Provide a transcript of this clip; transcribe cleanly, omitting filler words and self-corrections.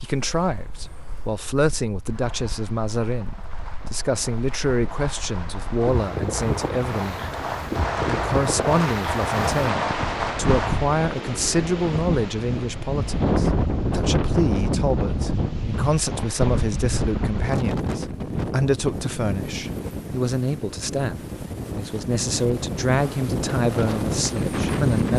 He contrived, while flirting with the Duchess of Mazarin, discussing literary questions with Waller and St. Evremond, and corresponding with La Fontaine, to acquire a considerable knowledge of English politics. Such a plea Talbot, in concert with some of his dissolute companions, undertook to furnish. He was unable to stand. It was necessary to drag him to Tyburn on a sledge,